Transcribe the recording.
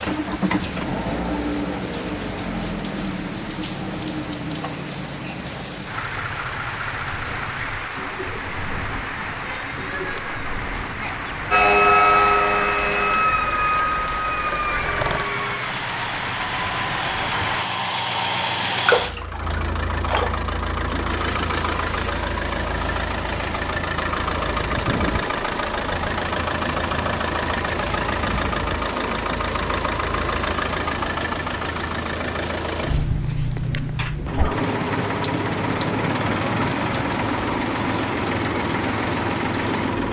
(no speech)